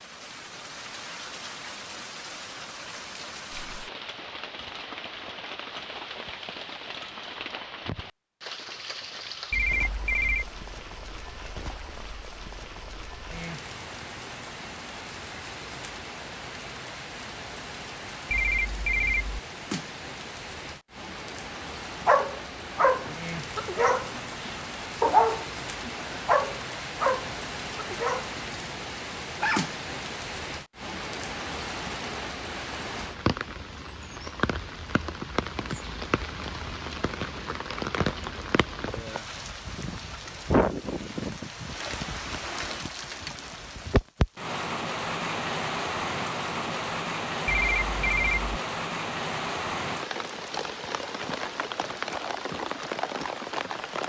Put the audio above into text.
(no speech)